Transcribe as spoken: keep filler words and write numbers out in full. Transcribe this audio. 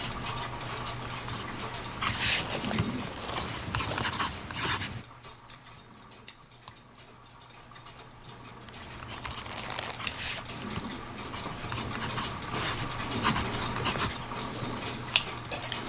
(no speech)